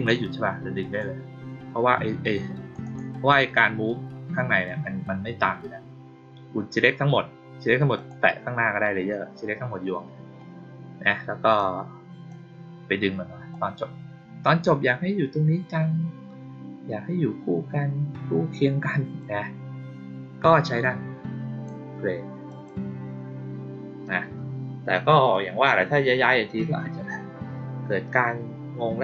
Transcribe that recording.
ไว้อยู่ใช่ป่ะจะดึงได้เลยเพราะว่าการมูฟข้างในเนี่ยมันไม่ตามอยู่แล้วกูselectทั้งหมดแตะข้างหน้าก็ได้เลยเยอะselectทั้งหมดยวงนะแล้วก็ไปดึงมันมาตอนจบอยากให้อยู่ตรงนี้จังอยากให้อยู่คู่กันคู่เคียงกันนะก็ใช้ได้เลยนะแต่ก็อย่างว่าแหละถ้าย้ายๆทีก็อาจจะเกิดการงง